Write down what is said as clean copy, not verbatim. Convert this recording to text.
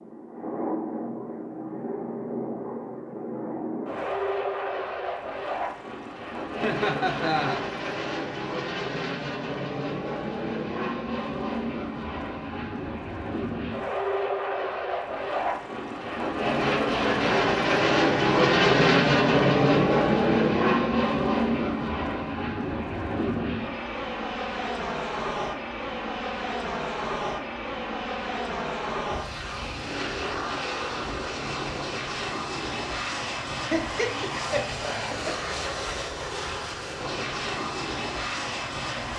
(no speech)